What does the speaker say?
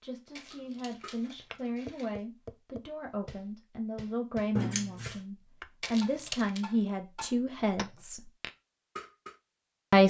Just as he had finished clearing away, the door opened and the little grey man walked in, and this time he had 2 heads.